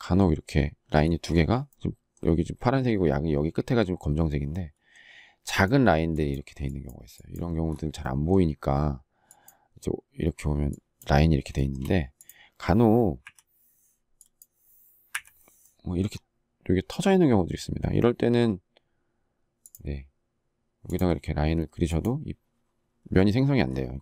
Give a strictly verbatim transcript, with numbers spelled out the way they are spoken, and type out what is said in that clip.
간혹 이렇게 라인이 두 개가 지금 여기 좀 파란색이고 여기, 여기 끝에가 지금 검정색인데 작은 라인들이 이렇게 돼 있는 경우가 있어요. 이런 경우들은 잘 안 보이니까 이제 이렇게 보면 라인이 이렇게 돼 있는데 간혹 뭐 이렇게 여기 터져 있는 경우도 있습니다. 이럴 때는 네 여기다가 이렇게 라인을 그리셔도 이 면이 생성이 안 돼요.